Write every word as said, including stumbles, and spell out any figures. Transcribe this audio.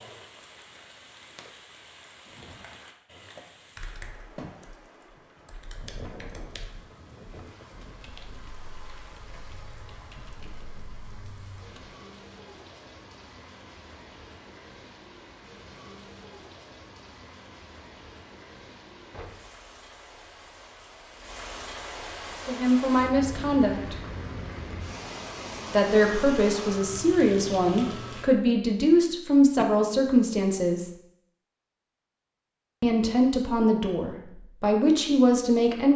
To him for my misconduct. That their purpose was a serious one could be deduced from several circumstances. Intent upon the door, by which he was to make entrance